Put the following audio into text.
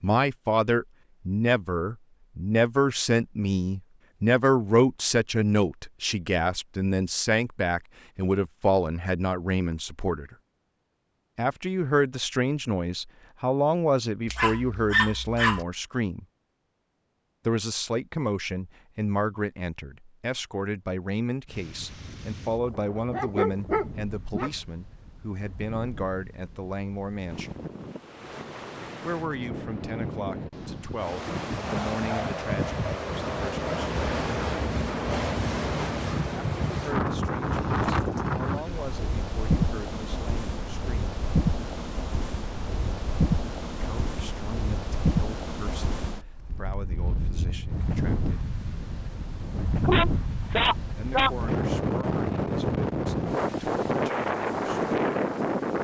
My father never sent me, never wrote such a note," she gasped, and then sank back and would have fallen had not Raymond supported her. "After you heard the strange noise, how long was it before you heard Miss Langmore scream?" There was a slight commotion, and Margaret entered, escorted by Raymond Case, and followed by one of the women and the policeman who had been on guard at the Langmore mansion. "Where were you from 10 o'clock to 12 the morning of the tragedy?" was the first question. "After you heard the strange noise, how long was it before you heard Miss Langmore scream?" "Powder strong enough to kill a person." The brow of the old physician contracted. Then the coroner swore her in as a witness and told her to remain restrained.